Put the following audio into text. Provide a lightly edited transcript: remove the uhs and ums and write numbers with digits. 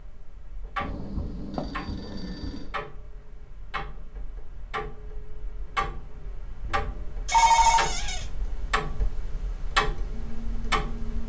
(no speech)